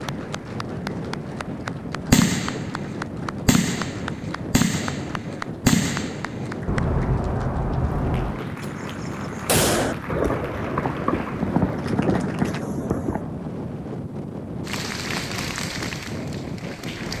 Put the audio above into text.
(no speech)